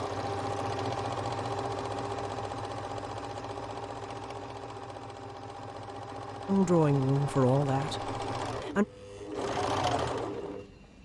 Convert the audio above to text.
Drawing room for all that.